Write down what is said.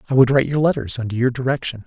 I would write your letters under your direction.